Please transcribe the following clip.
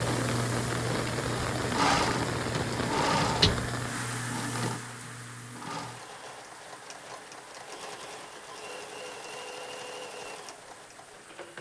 (no speech)